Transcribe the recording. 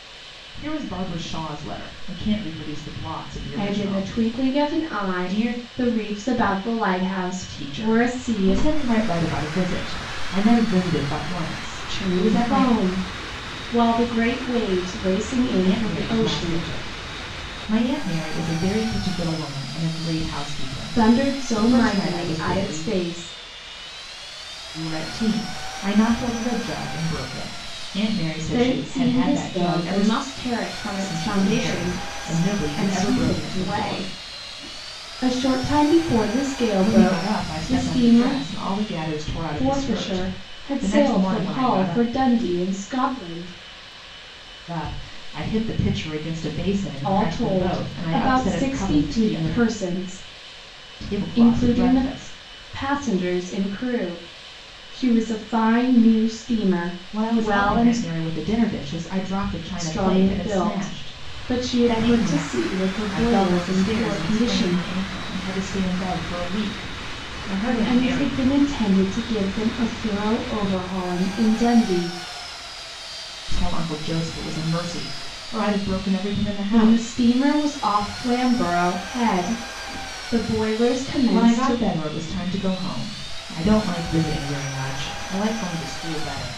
Here is Barbara Shaw's letter. I can't reproduce the plots of the original. And in the twinkling of an eye, dear, the reefs about the lighthouse, teacher, were a sea. I said you might write about a visit. I never visited but once. True as bone, while the great waves racing in from the ocean. My Aunt Mary is a very particular woman and a great housekeeper. Thundered so mightily at its face. We were at tea. I knocked over the jug and broke it. Aunt Mary said she had that jug and must tear it from its foundation and nobody had ever broken it away. A short time before this gale broke, the steamer Forfarshire had sailed from Hull for Dundee in Scotland. I hit the pitcher against a basin and all told, about 60 persons, including the passengers and crew. She was a fine new steamer, well and with the dinner dishes, I dropped a china plate and it smashed. But she had put to sea with her boilers in poor condition, and had to stay in bed for a week. And it had been intended to give them a thorough overhauling in Dundee. Tell Uncle Joseph it was a mercy, or I'd have broken everything in the house. When the steamer was off Flamborough Head, the boilers commenced. When I got better, it was time to go home. I don't like visiting very much. I like going to school better.